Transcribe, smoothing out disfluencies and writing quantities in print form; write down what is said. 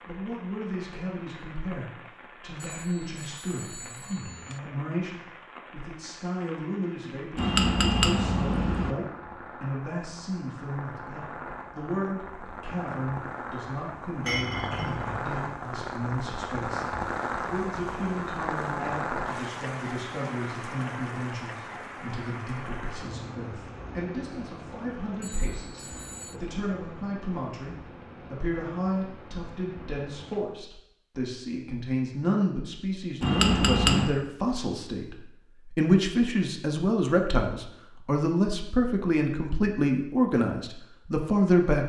But what will these cavities compare to that in which I stood, in admiration, with its sky of luminous vapors, its light, and a vast sea filling it together? The word cavern does not convey any idea of this immense space. Words of human tongue are inadequate to describe the discoveries of human ventures into the deep abysses of earth. At a distance of 500 paces, at the turn of a high promontory, appeared a high, tufted, dense forest. This sea contains none but species known to us in their fossil state, in which fishes as well as reptiles are the less perfectly and completely organized the farther back